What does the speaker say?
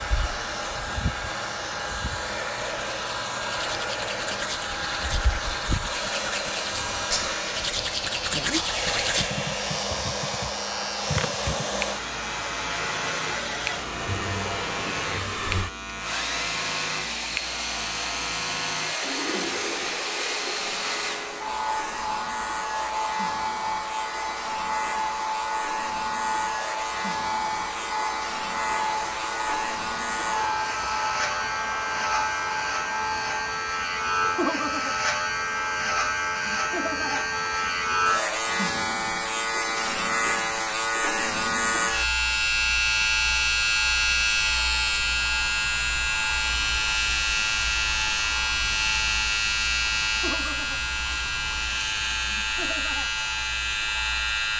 (no speech)